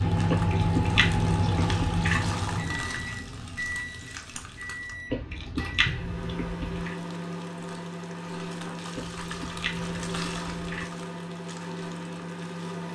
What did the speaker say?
(no speech)